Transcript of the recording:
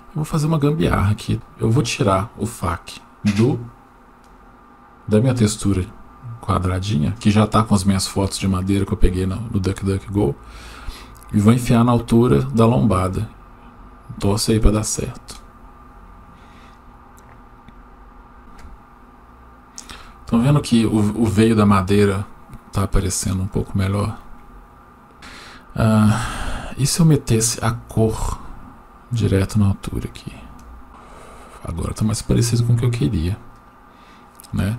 vou fazer uma gambiarra aqui. Eu vou tirar o FAC da minha textura quadradinha, que já está com as minhas fotos de madeira que eu peguei no DuckDuckGo, e vou enfiar na altura da lombada. Torce aí para dar certo. Estão vendo que o veio da madeira está aparecendo um pouco melhor? E se eu metesse a cor direto na altura aqui? Agora está mais parecido com o que eu queria, né?